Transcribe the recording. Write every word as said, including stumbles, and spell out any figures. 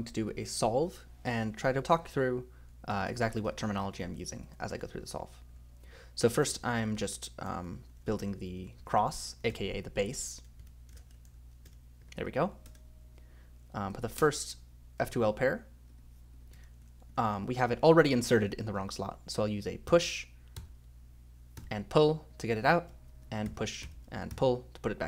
to do a solve and try to talk through uh, exactly what terminology I'm using as I go through the solve. So first I'm just um, building the cross, aka the base. There we go. Um, for the first F two L pair, um, we have it already inserted in the wrong slot. So I'll use a push and pull to get it out, and push and pull to put it back